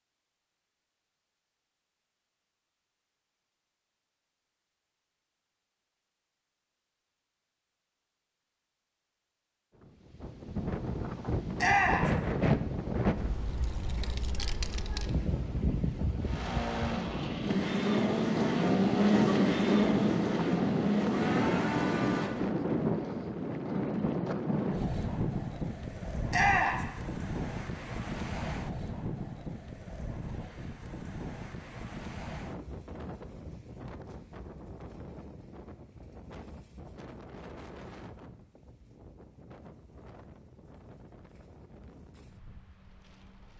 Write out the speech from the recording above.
(no speech)